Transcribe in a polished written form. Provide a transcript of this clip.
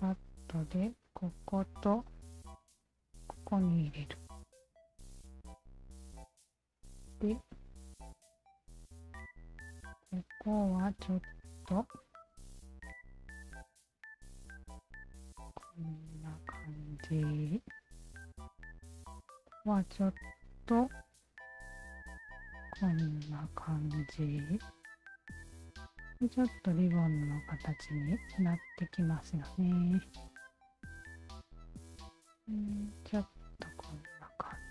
パッドでこことここに入れる。でここはちょっとこんな感じ。ここはちょっとこんな感じで、ちょっとリボンの形になってきますよね。ちょっとこんな感